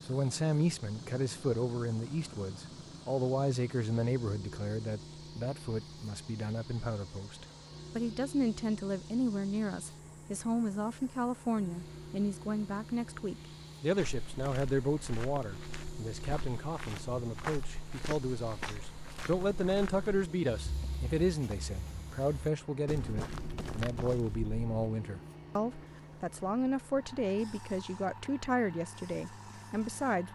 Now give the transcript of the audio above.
So when Sam Eastman cut his foot over in the Eastwoods, all the wiseacres in the neighborhood declared that that foot must be done up in Powder Post. But he doesn't intend to live anywhere near us. His home is off in California, and he's going back next week. The other ships now had their boats in the water, and as Captain Coffin saw them approach, he called to his officers. "Don't let the Nantucketers beat us." "If it isn't," they said, "Proudfesh will get into it, and that boy will be lame all winter." "Well, that's long enough for today because you got too tired yesterday. And besides,